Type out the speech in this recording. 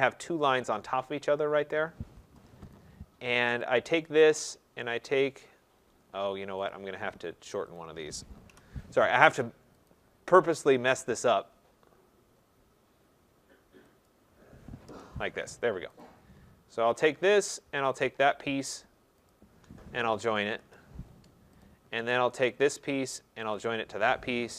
have two lines on top of each other right there. And I take this and I take, oh, you know what? I'm going to have to shorten one of these. Sorry, I have to purposely mess this up. Like this. There we go. So I'll take this and I'll take that piece and I'll join it. And then I'll take this piece and I'll join it to that piece.